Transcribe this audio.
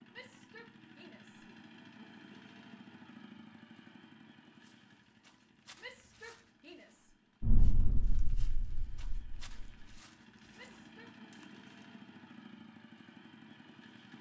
Mr. Venus. Mr. Venus.